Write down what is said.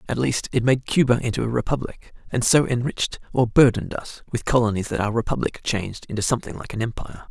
At least it made Cuba into a republic, and so enriched or burdened us with colonies that our republic changed into something like an empire.